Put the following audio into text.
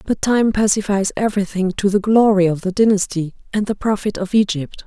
But time pacifies everything to the glory of the dynasty and the profit of Egypt.